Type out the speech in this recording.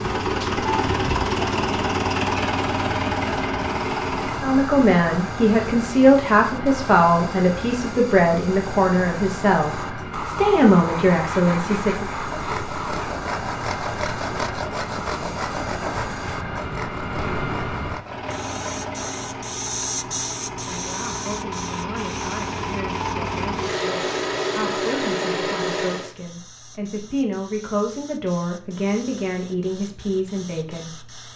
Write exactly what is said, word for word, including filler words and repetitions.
Comical man, he had concealed half of his fowl and a piece of the bread in the corner of his cell. "Stay a moment, Your Excellency," said the and Peppino, reclosing the door, again began eating his peas and bacon.